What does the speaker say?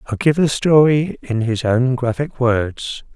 I'll give the story in his own graphic words.